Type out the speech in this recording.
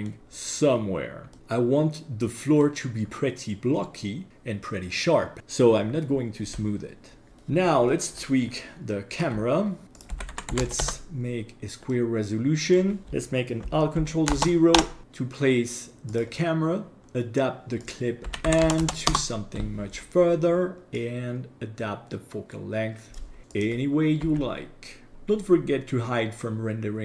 somewhere. I want the floor to be pretty blocky and pretty sharp, so I'm not going to smooth it. Now let's tweak the camera. Let's make a square resolution. Let's make an Alt Control 0 to place the camera, adapt the clip end to something much further, and adapt the focal length any way you like. Don't forget to hide from rendering